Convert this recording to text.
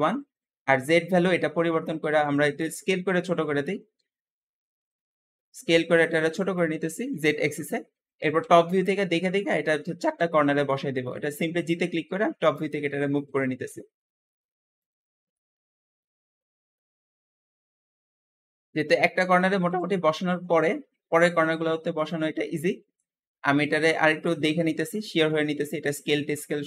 1 আর z value এটা পরিবর্তন করে আমরা এটা স্কেল করে ছোট করে দেই, স্কেল করে এটা ছোট করে নিতেছি z অ্যাক্সিসে। এরপর টপ ভিউ থেকে দেখে এটা চারটা কর্নারে বসাই দেব। এটা সিম্পলি জিতে ক্লিক করে টপ ভিউ থেকে এটা মুভ করে নিতেছি। যেহেতু একটা কর্নারে মোটামুটি বসানোর পরের কর্নারগুলোতে বসানো এটা ইজি, আমি এটারে আরেকটু দেখে নিতেছি, শিওর হয়ে নিতেছি এটা স্কেল